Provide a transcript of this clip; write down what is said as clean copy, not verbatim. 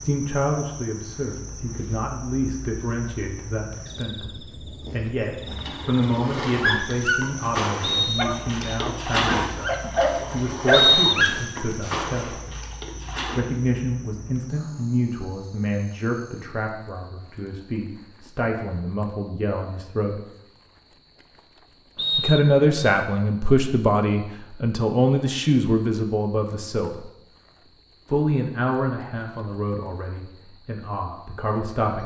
seemed childishly absurd that he could not at least differentiate to that extent. And yet, from the moment he had been placed in the automobile in which he now found himself, he was forced to admit he could not tell. Recognition was instant and mutual as the man jerked the track robber to his feet, stifling the muffled yell in his throat. He cut another sapling and pushed the body until only the shoes were visible above the silt. Fully an hour and a half on the road already, and the car was stopping.